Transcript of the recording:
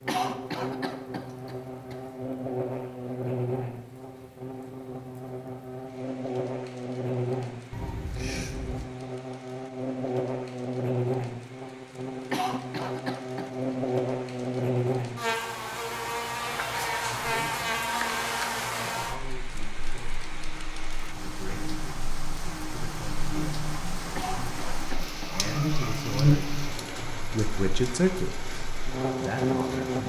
with which it's circular. That